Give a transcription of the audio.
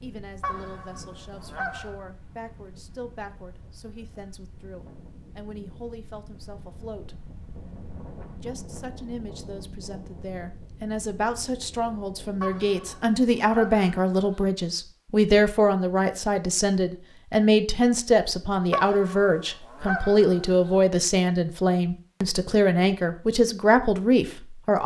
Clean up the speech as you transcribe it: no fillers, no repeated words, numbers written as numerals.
even as the little vessel shoves from shore, backward, still backward, so he thence withdrew, and when he wholly felt himself afloat. Just such an image those presented there, and as about such strongholds from their gates unto the outer bank are little bridges. We therefore on the right side descended, and made 10 steps upon the outer verge, completely to avoid the sand and flame, to clear an anchor, which is grappled reef,